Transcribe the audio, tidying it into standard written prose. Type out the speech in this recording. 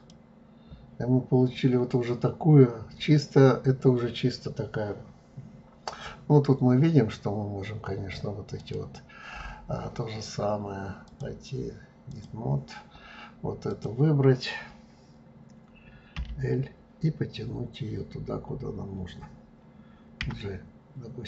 И мы получили вот уже такую, это уже чисто такая. Ну, тут мы видим, что мы можем, конечно, вот эти вот, то же самое, пойти, вот это выбрать, L, и потянуть ее туда, куда нам нужно. G, допустим.